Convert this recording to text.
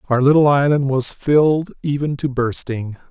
Our little island was filled even to bursting.